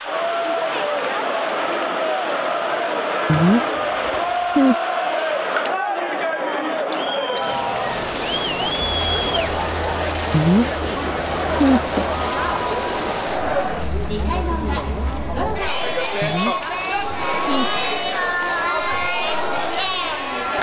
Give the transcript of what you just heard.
Mhm. Mhm. Mhm.